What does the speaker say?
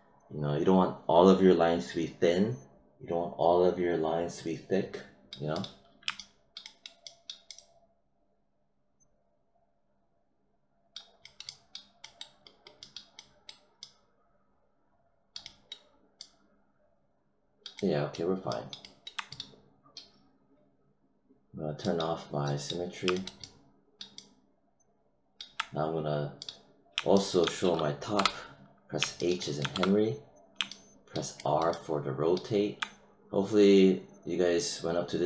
You don't want all of your lines to be thin. You don't want all of your lines to be thick, Yeah, okay, we're fine. I'm going to turn off my symmetry. Now I'm going to also show my top. Press H as in Henry. Press R for the rotate. Hopefully you guys went up to this